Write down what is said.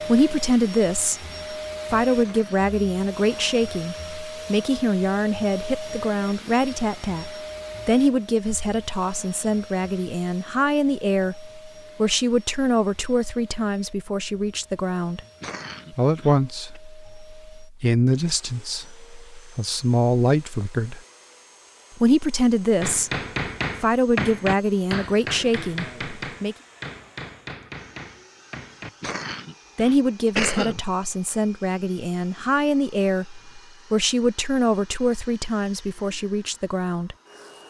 When he pretended this, Fido would give Raggedy Ann a great shaking, making her yarn head hit the ground ratty-tat-tat. Then he would give his head a toss and send Raggedy Ann high in the air, where she would turn over 2 or 3 times before she reached the ground. All at once, in the distance, a small light flickered. When he pretended this, Fido would give Raggedy Ann a great shaking, Then he would give his head a toss and send Raggedy Ann high in the air, where she would turn over 2 or 3 times before she reached the ground.